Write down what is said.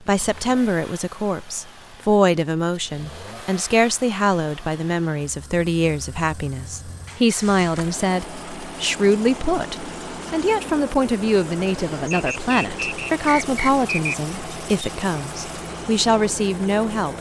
By September it was a corpse, void of emotion, and scarcely hallowed by the memories of 30 years of happiness. He smiled and said, "Shrewdly put. And yet from the point of view of the native of another planet, for cosmopolitanism, if it comes, we shall receive no help